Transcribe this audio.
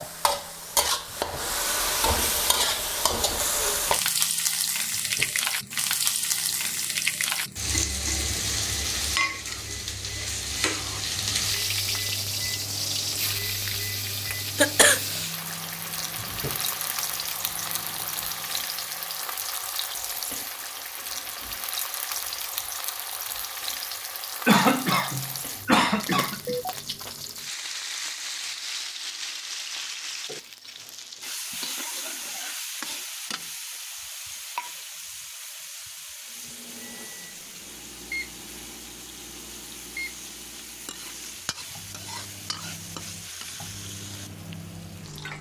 (no speech)